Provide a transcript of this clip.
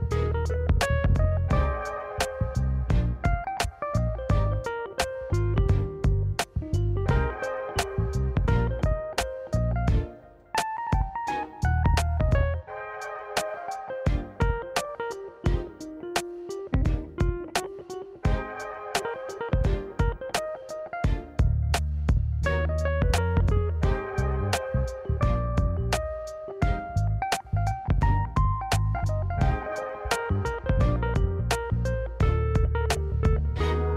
(no speech)